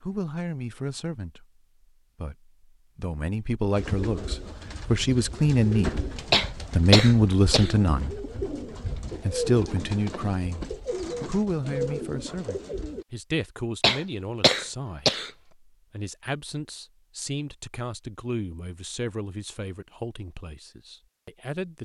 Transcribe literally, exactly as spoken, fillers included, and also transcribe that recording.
Who will hire me for a servant? But, though many people liked her looks, for she was clean and neat, the maiden would listen to none, and still continued crying, Who will hire me for a servant? His death caused many an honest sigh, and his absence seemed to cast a gloom over several of his favourite halting places. They added the